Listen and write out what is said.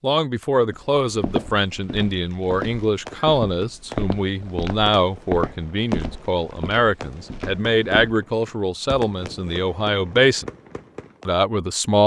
Long before the close of the French and Indian War, English colonists, whom we will now, for convenience, call Americans, had made agricultural settlements in the Ohio Basin, with a small